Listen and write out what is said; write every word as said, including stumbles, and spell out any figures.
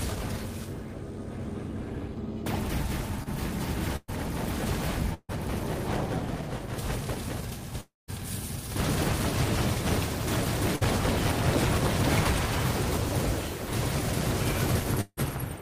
(no speech)